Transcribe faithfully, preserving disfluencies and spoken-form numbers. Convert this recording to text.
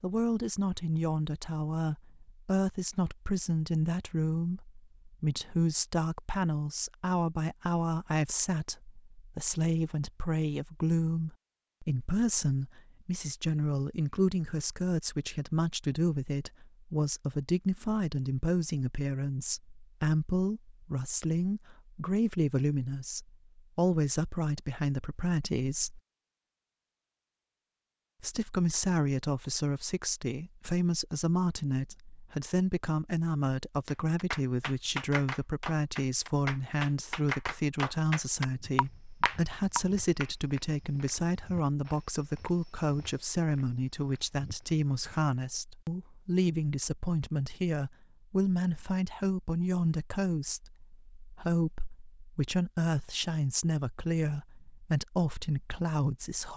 The world is not in yonder tower, Earth is not prisoned in that room, 'Mid whose dark panels, hour by hour, I have sat, the slave and prey of gloom. In person, Missus General, including her skirts which had much to do with it, was of a dignified and imposing appearance, ample, rustling, gravely voluminous, always upright behind the proprieties. Stiff commissariat officer of sixty, famous as a martinet, had then become enamoured of the gravity with which she drove the proprieties four in hand through the Cathedral Town Society, and had solicited to be taken beside her on the box of the cool coach of ceremony to which that team was harnessed. Leaving disappointment here, will man find hope on yonder coast? Hope, which on earth shines never clear, and oft in clouds is